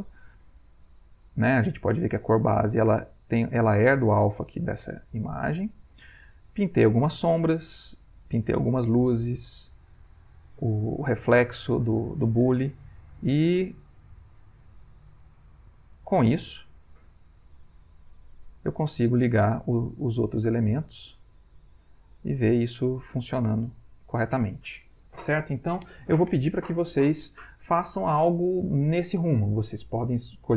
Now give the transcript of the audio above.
né? A gente pode ver que a cor base ela é do alfa aqui dessa imagem. Pintei algumas sombras, pintei algumas luzes, o reflexo do bule, e com isso eu consigo ligar os outros elementos e ver isso funcionando corretamente, certo? Então eu vou pedir para que vocês façam algo nesse rumo. Vocês podem escolher